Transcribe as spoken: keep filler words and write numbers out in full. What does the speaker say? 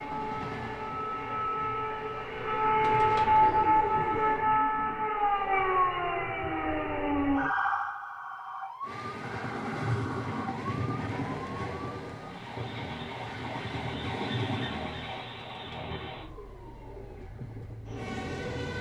(no speech)